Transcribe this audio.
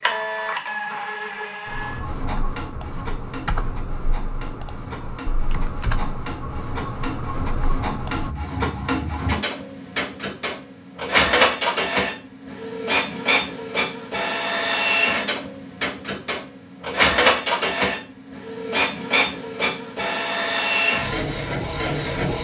(no speech)